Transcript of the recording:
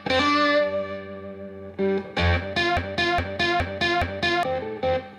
(no speech)